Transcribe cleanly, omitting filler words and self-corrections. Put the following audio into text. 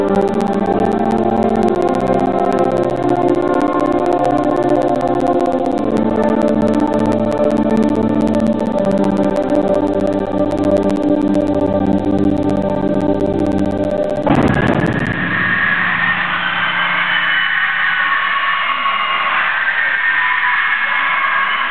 (no speech)